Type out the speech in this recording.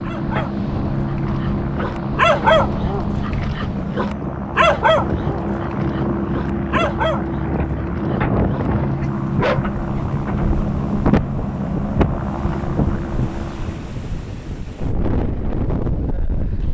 (no speech)